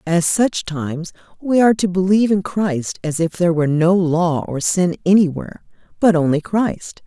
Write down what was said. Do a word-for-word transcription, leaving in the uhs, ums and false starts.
At such times, we are to believe in Christ as if there were no law or sin anywhere, but only Christ.